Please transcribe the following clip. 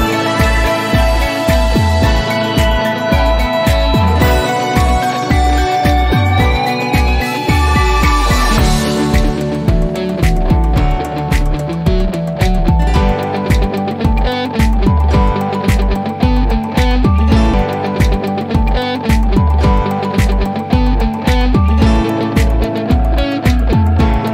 (no speech)